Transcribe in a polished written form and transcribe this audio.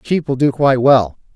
Keep will do quite well.